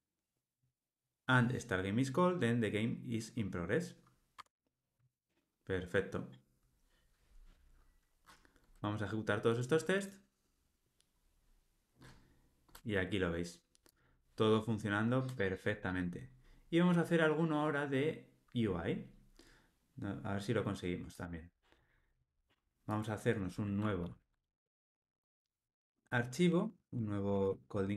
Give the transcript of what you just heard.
and start game is called, then the game is in progress. Perfecto. Vamos a ejecutar todos estos tests. Y aquí lo veis. Todo funcionando perfectamente. Y vamos a hacer alguno ahora de UI. A ver si lo conseguimos también. Vamos a hacernos un nuevo archivo, un nuevo coding